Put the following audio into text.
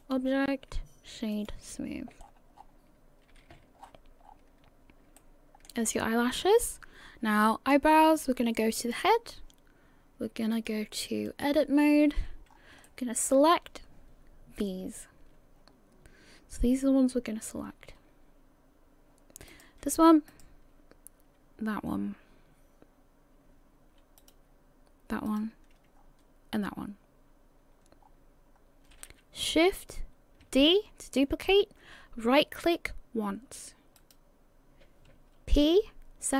Object, shade, smooth. As your eyelashes. Now eyebrows, we're going to go to the head. We're going to go to edit mode. We're going to select these. So these are the ones we're going to select. This one, that one, that one, and that one. Shift D to duplicate, right click once. P, 7